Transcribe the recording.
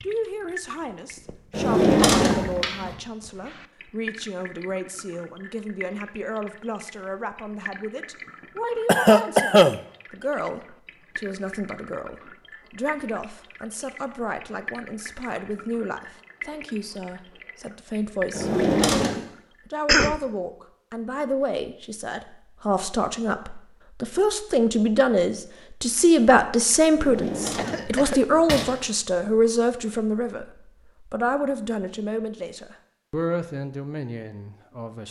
Do you hear His Highness? Shouted the Lord High Chancellor, reaching over the Great Seal and giving the unhappy Earl of Gloucester a rap on the head with it. Why do you not answer? The girl, she was nothing but a girl, drank it off and sat upright like one inspired with new life. Thank you, sir, said the faint voice. But I would rather walk. And by the way, she said, half starting up, the first thing to be done is to see about this same Prudence. It was the Earl of Rochester who reserved you from the river, but I would have done it a moment later. Worth and dominion of a